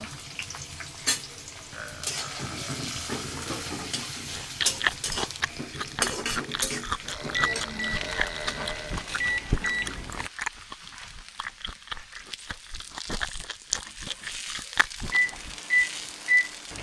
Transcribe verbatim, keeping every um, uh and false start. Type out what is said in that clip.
(no speech)